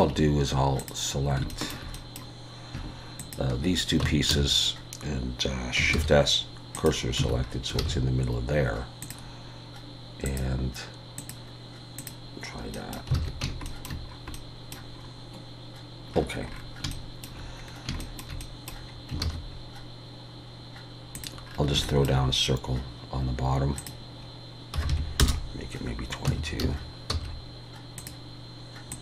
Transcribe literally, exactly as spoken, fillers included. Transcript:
I'll do is I'll select uh, these two pieces and uh, Shift S, cursor selected, so it's in the middle of there, and try that. Okay. I'll just throw down a circle on the bottom, make it maybe twenty-two.